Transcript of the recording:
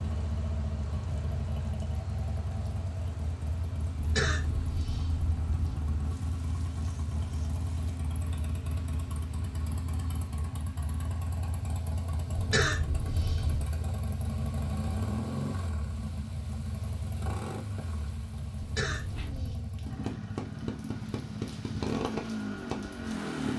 (no speech)